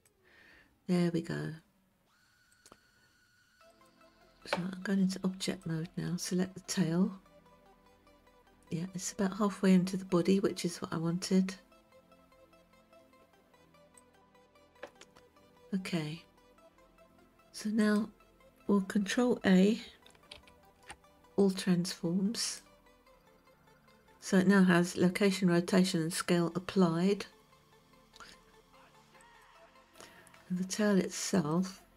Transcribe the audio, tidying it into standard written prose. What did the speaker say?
There we go. So I'm going into object mode now. Select the tail. Yeah, it's about halfway into the body, which is what I wanted. Okay. So now we'll Control A, all transforms. So it now has location, rotation and scale applied. And the tail itself,